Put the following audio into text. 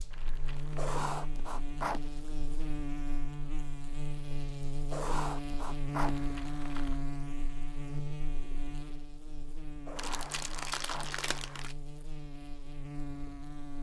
(no speech)